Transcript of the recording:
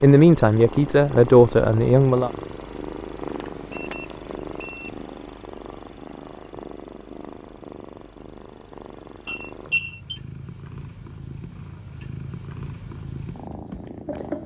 In the meantime, Yaquita, her daughter, and the young mulatto